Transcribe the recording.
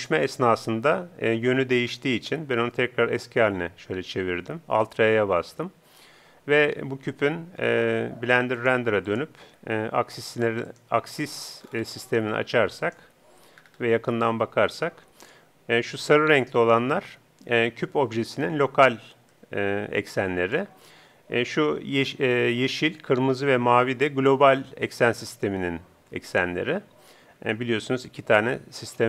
Düşme esnasında yönü değiştiği için ben onu tekrar eski haline şöyle çevirdim. Alt-R'ye bastım. Ve bu küpün Blender Render'a dönüp aksis sistemini açarsak ve yakından bakarsak şu sarı renkli olanlar küp objesinin lokal eksenleri. Şu yeşil, kırmızı ve mavi de global eksen sisteminin eksenleri. Biliyorsunuz 2 tane sistem